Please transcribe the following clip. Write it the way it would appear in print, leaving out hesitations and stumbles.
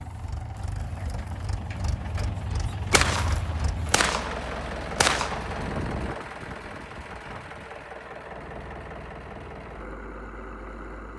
(no speech)